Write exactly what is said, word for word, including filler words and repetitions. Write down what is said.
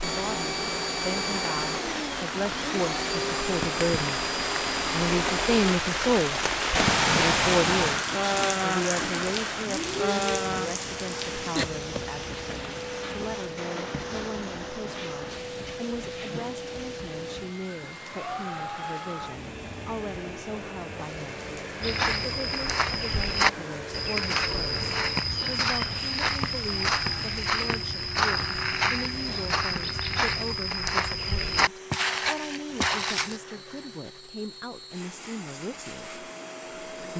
Water, same from God, has less force to support a burden. And it is the same with the soul. It is what it is. But we are to raise her up firmly to rest against the power of its adversary. The letter bore her London postmark, and was addressed in a hand she knew, that came into her vision, already so held by him. With the vividness of the writing to lips or his face, Isabel candidly believed that his lordship would, in the usual phrase, get over his disappointment. "What I mean is that Mister Goodwood came out in the steamer with you."